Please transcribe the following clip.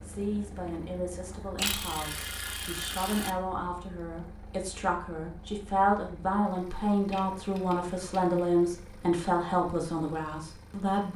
Seized by an irresistible impulse, he shot an arrow after her. It struck her. She felt a violent pain dart through one of her slender limbs and fell helpless on the grass. That